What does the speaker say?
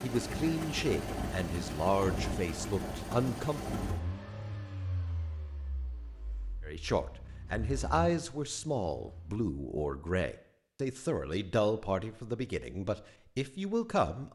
He was clean-shaven, and his large face looked uncomfortable. Very short, and his eyes were small, blue or gray. A thoroughly dull party from the beginning, but if you will come,